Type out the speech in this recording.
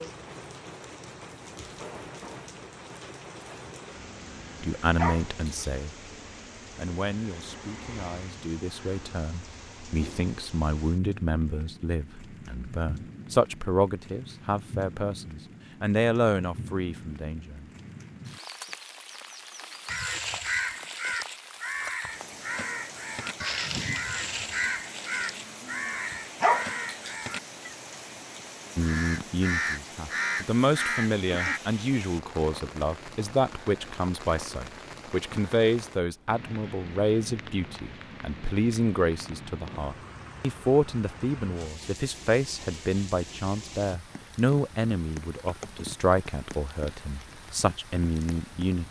You animate and say, and when your speaking eyes do this way turn, methinks my wounded members live and burn. Such prerogatives have fair persons, and they alone are free from danger. The most familiar and usual cause of love is that which comes by sight, which conveys those admirable rays of beauty and pleasing graces to the heart. He fought in the Theban wars. If his face had been by chance bare, no enemy would offer to strike at or hurt him. Such immunity